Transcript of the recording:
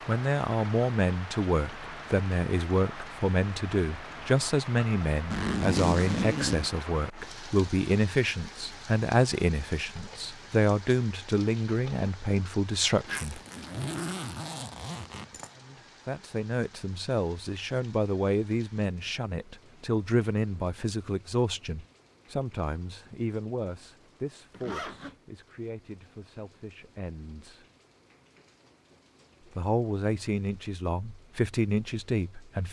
When there are more men to work than there is work for men to do, just as many men as are in excess of work will be inefficients, and as inefficients they are doomed to lingering and painful destruction. That they know it themselves is shown by the way these men shun it, till driven in by physical exhaustion. Sometimes, even worse, this force is created for selfish ends. The hole was 18 inches long, 15 inches deep, and